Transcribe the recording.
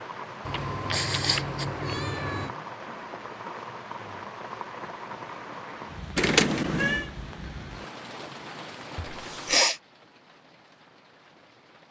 (no speech)